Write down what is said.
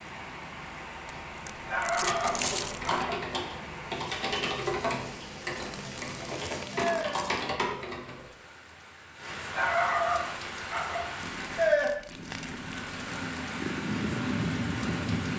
(no speech)